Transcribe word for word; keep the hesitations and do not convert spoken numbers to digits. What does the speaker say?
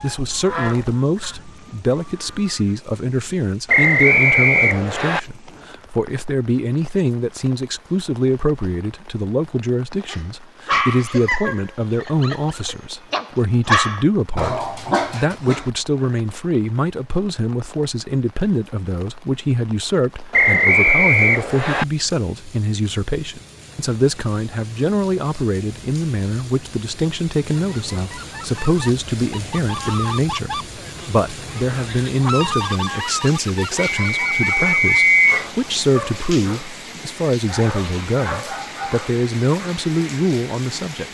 This was certainly the most delicate species of interference in their internal administration. For if there be anything that seems exclusively appropriated to the local jurisdictions, it is the appointment of their own officers. Were he to subdue a part, that which would still remain free might oppose him with forces independent of those which he had usurped, and overpower him before he could be settled in his usurpation. Of this kind have generally operated in the manner which the distinction taken notice of supposes to be inherent in their nature, but there have been in most of them extensive exceptions to the practice, which serve to prove, as far as examples will go, that there is no absolute rule on the subject.